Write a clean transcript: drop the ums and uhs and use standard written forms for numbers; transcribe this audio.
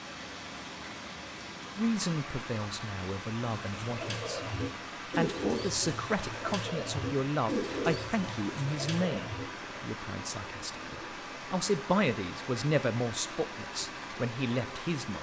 Reason prevails now over love and wantonness. "And for the Socratic continence of your love, I thank you in his name," he replied sarcastically. "Alcibiades was never more spotless when he left his